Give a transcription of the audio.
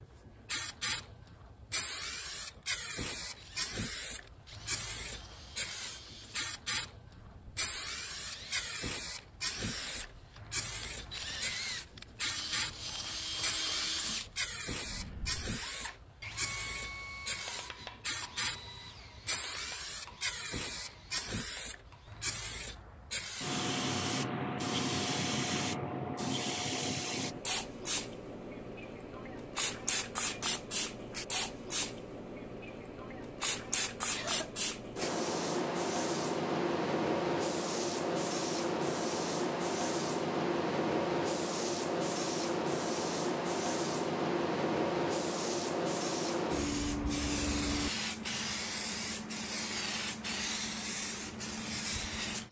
(no speech)